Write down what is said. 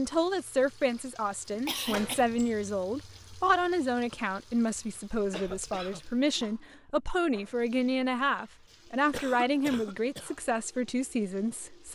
I'm told that Sir Francis Austen, when 7 years old, bought on his own account, it must be supposed with his father's permission, a pony for £1.50 guineas, and after riding him with great success for 2 seasons,